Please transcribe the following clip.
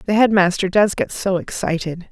The headmaster does get so excited.